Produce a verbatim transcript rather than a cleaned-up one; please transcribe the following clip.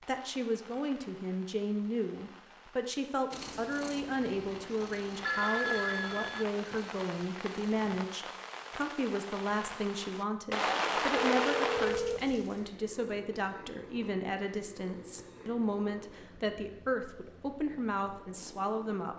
That she was going to him Jane knew, but she felt utterly unable to arrange how or in what way her going could be managed. Coffee was the last thing she wanted, but it never occurred to anyone to disobey the doctor, even at a distance. At a moment that the earth would open her mouth and swallow them up.